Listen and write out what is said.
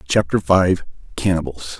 Chapter 5, Cannibals.